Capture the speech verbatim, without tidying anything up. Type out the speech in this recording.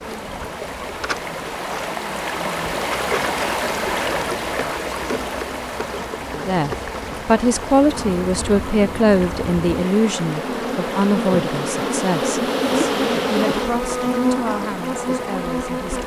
There, but his quality was to appear clothed in the illusion of unavoidable success. He had thrust into our hands his errors and his